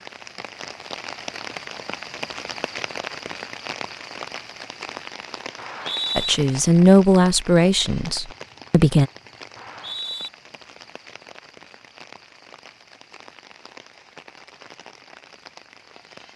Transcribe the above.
Riches and noble aspirations. I began.